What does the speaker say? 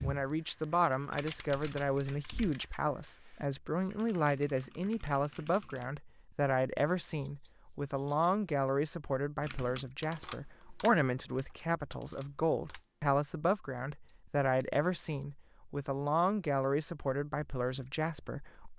When I reached the bottom, I discovered that I was in a huge palace, as brilliantly lighted as any palace above ground that I had ever seen, with a long gallery supported by pillars of jasper, ornamented with capitals of gold. Palace above ground that I had ever seen, with a long gallery supported by pillars of jasper,